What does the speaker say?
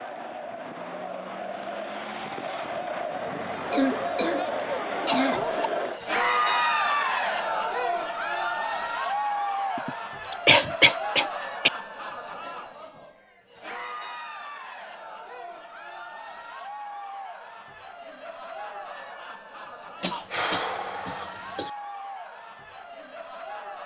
(no speech)